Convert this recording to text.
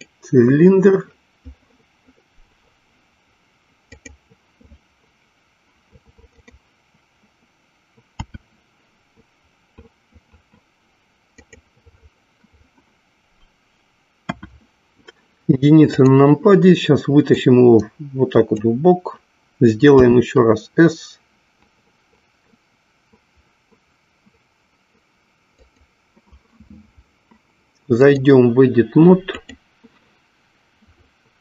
цилиндр. Единица на нампаде. Сейчас вытащим его вот так вот в бок. Сделаем еще раз S. Зайдем в Edit Mode.